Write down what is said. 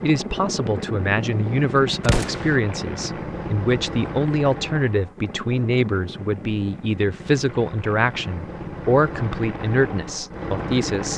It is possible to imagine a universe of experiences in which the only alternative between neighbors would be either physical interaction or complete inertness, or thesis.